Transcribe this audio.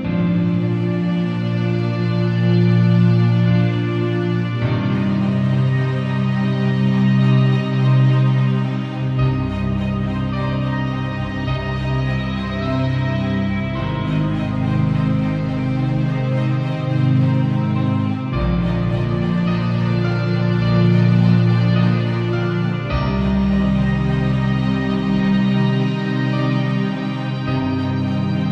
(no speech)